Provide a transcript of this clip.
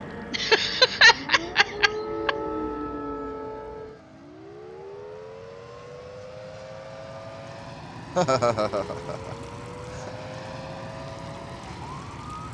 (no speech)